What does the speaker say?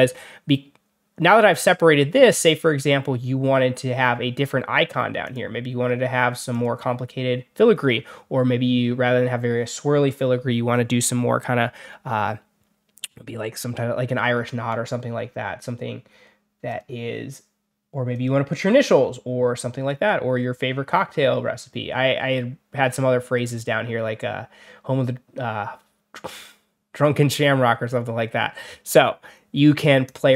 Now that I've separated this, say for example, you wanted to have a different icon down here. Maybe you wanted to have some more complicated filigree, or maybe you, rather than have very swirly filigree, you want to do some more kind of, maybe like some type of like an Irish knot or something like that. Something that is, or maybe you want to put your initials or something like that, or your favorite cocktail recipe. I had some other phrases down here like home of the drunken shamrock or something like that. So you can play